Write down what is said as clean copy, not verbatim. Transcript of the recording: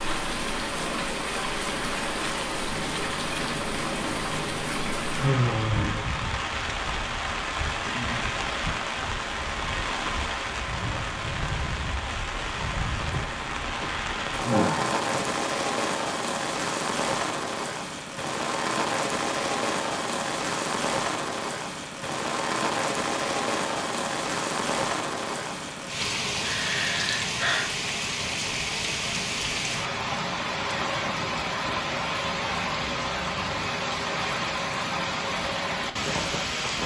(no speech)